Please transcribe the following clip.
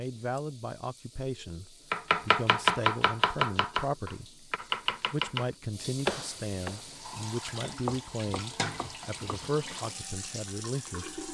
made valid by occupation becomes stable and permanent property, which might continue to stand and which might be reclaimed after the first occupant had relinquished